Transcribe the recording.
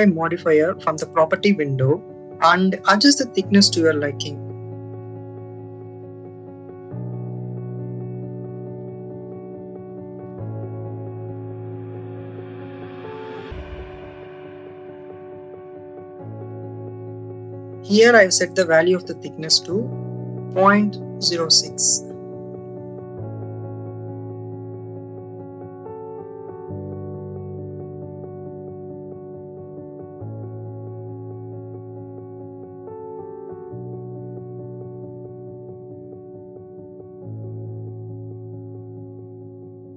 modifier from the property window and adjust the thickness to your liking. Here I have set the value of the thickness to 0.06.